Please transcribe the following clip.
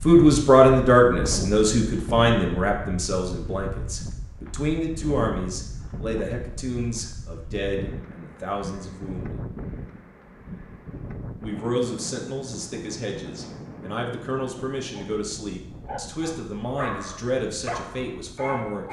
Food was brought in the darkness, and those who could find them wrapped themselves in blankets. Between the two armies lay the hecatombs of dead and the thousands of wounded. We've rows of sentinels as thick as hedges, and I have the colonel's permission to go to sleep. His twist of the mind, his dread of such a fate was far more